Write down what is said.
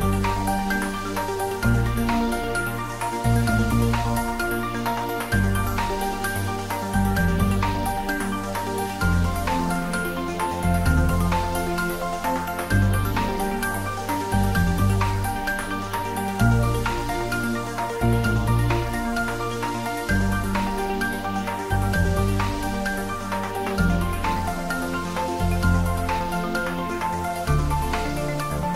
(no speech)